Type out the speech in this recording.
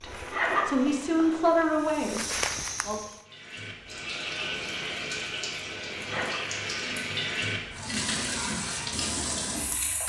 So he soon fluttered away.